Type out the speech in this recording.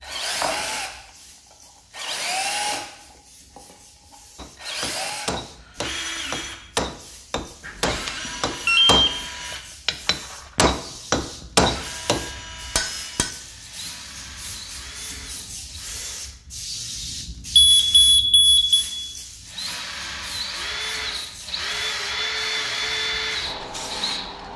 (no speech)